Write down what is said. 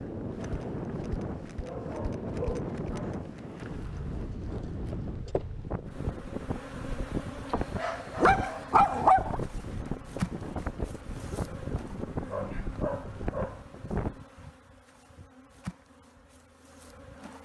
(no speech)